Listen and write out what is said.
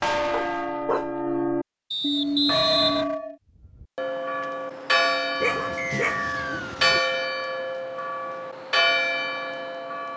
(no speech)